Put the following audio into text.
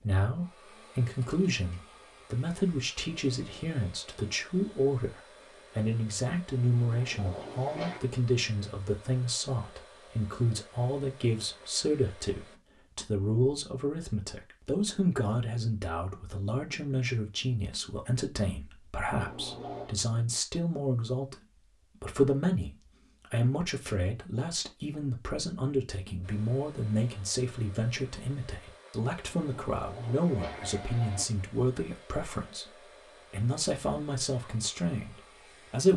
Now, in conclusion, the method which teaches adherence to the true order and an exact enumeration of all the conditions of the thing sought includes all that gives certitude to the rules of arithmetic. Those whom God has endowed with a larger measure of genius will entertain, perhaps, designs still more exalted. But for the many, I am much afraid lest even the present undertaking be more than they can safely venture to imitate. Select from the crowd no one whose opinion seemed worthy of preference, and thus I found myself constrained, as it